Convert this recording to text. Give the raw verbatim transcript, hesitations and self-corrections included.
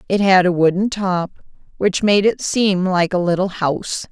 It had a wooden top, which made it seem like a little house.